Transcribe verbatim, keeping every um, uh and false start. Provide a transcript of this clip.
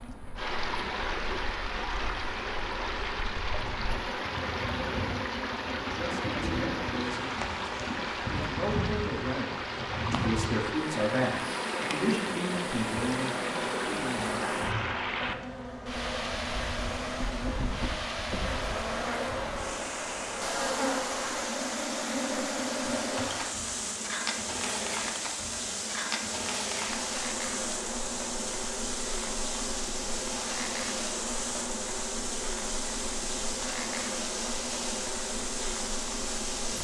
Because their fruits are bad.